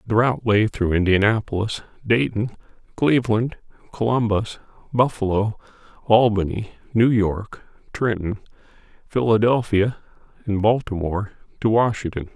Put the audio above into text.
The route lay through Indianapolis, Dayton, Cleveland, Columbus, Buffalo, Albany, New York, Trenton, Philadelphia, and Baltimore to Washington.